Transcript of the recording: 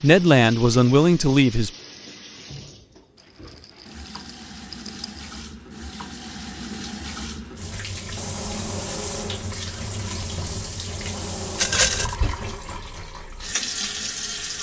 Ned Land was unwilling to leave his